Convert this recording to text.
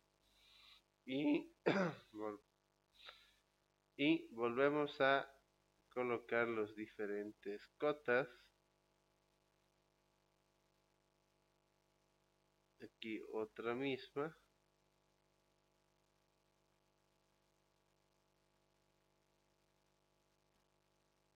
Y volvemos a colocar los diferentes cotas. Aquí otra misma.